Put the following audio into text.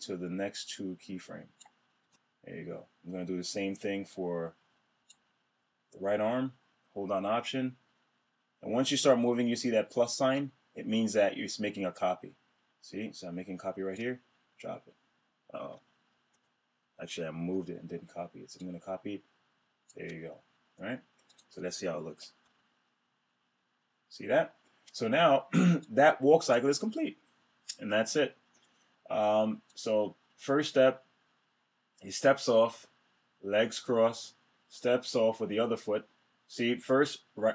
to the next true keyframe. There you go. I'm going to do the same thing for the right arm. Hold down Option. And once you start moving, you see that plus sign. It means that you're making a copy. See? So I'm making a copy right here. Drop it. Uh-oh. Actually, I moved it and didn't copy it. So I'm going to copy it. There you go. All right? So let's see how it looks. See that? So now that walk cycle is complete. And that's it. So first step, he steps off, legs cross, steps off with the other foot. See, first, right.